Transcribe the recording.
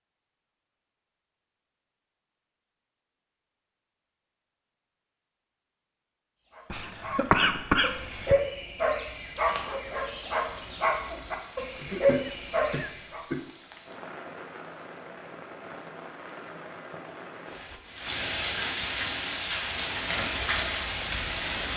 (no speech)